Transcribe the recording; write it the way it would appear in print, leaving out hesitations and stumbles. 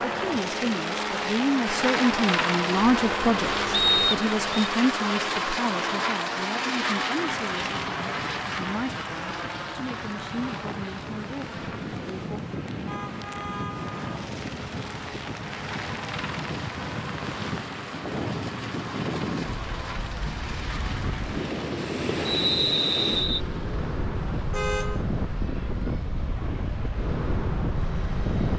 After he was finished, William was so intent on larger projects that he was content to use the power he had without making any serious effort, as he might have done, to make the machine of government more workable.